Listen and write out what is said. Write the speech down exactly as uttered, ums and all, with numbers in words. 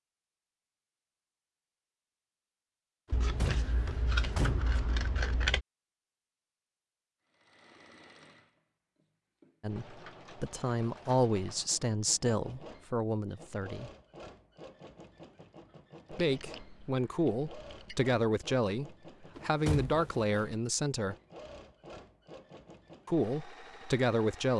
And the time always stands still for a woman of thirty. Bake, when cool, together with jelly, having the dark layer in the center. Cool, together with jelly.